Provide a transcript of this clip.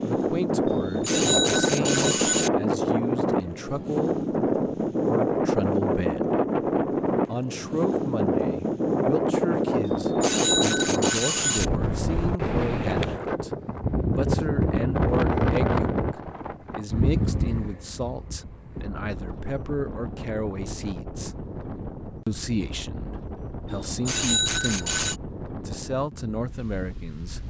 The quaint word is the same as used in truckle or trundle bed. On Shrove Monday, Wiltshire kids went from door to door singing for a handout. Butter and/or egg yolk is mixed in with salt and either pepper or caraway seeds. Association, Helsinki, Finland, to sell to North Americans